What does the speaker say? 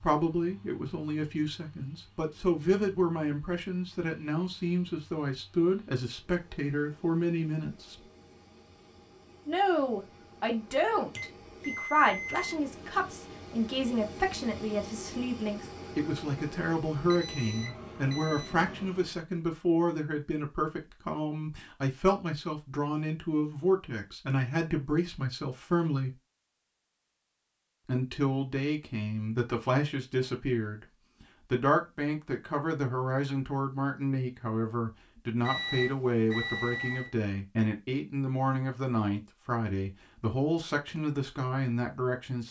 Probably it was only a few seconds, but so vivid were my impressions that it now seems as though I stood as a spectator for many minutes. "No, I don't!" he cried, flashing his cups and gazing affectionately at his sleeve links. It was like a terrible hurricane, and where a fraction of a second before there had been a perfect calm, I felt myself drawn into a vortex, and I had to brace myself firmly. Until day came, that the flashes disappeared. The dark bank that covered the horizon toward Martinique, however, did not fade away with the breaking of day, and at 8 in the morning of the 9th, Friday, the whole section of the sky in that direction